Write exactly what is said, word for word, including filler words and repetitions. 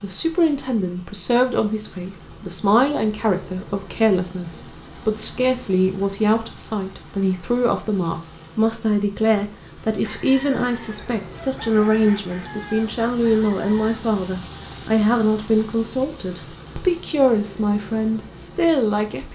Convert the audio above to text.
The superintendent preserved on his face the smile and character of carelessness, but scarcely was he out of sight than he threw off the mask. Must I declare that if even I suspect such an arrangement between Chanlouineau and my father, I have not been consulted? Be curious, my friend, still like